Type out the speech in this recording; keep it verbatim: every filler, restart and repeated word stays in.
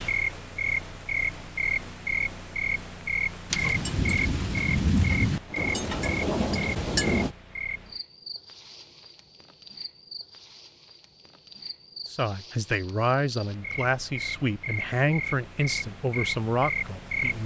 As they rise on a glassy sweep and hang for an instant over some rock gully,